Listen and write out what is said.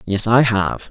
Yes, I have.